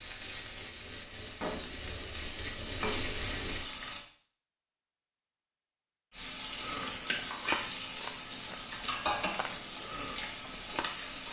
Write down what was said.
(no speech)